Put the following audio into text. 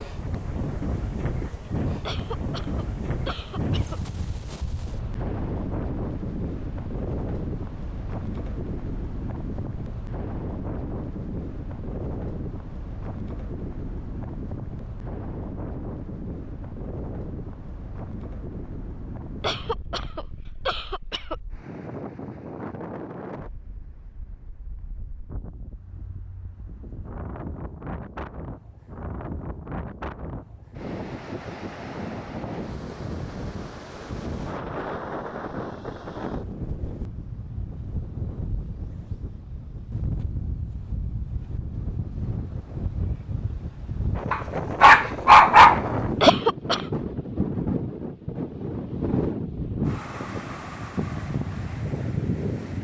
(no speech)